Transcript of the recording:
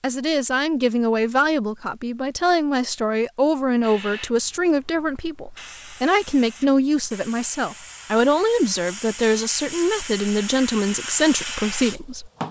As it is, I am giving away valuable copy by telling my story over and over to a string of different people, and I can make no use of it myself. I would only observe that there is a certain method in the gentleman's eccentric proceedings.